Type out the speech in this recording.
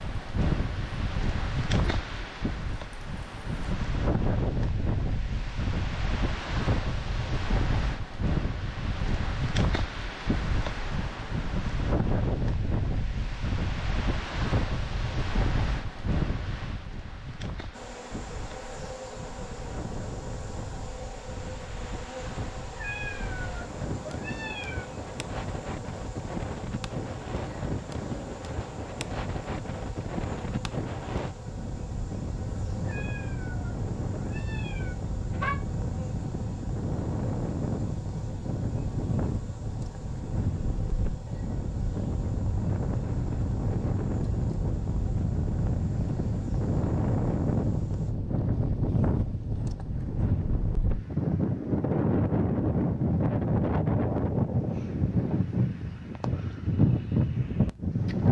(no speech)